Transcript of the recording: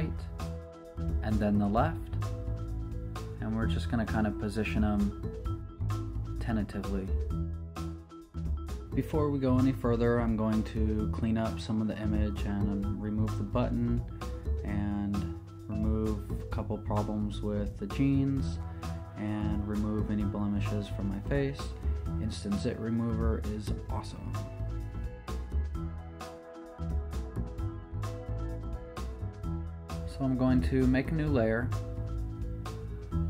and then the left. And we're just going to kind of position them tentatively. Before we go any further, I'm going to clean up some of the image and remove the button and remove a couple problems with the jeans and remove any blemishes from my face. Instant Zit Remover is awesome. So I'm going to make a new layer,